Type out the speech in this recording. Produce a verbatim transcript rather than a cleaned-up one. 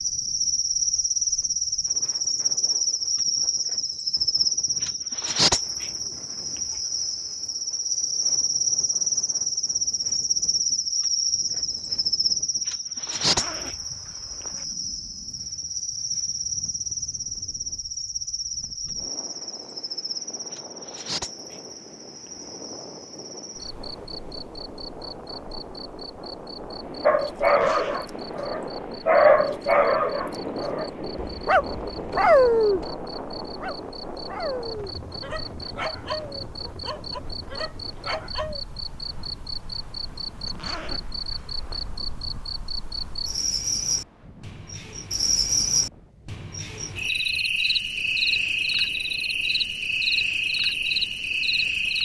(no speech)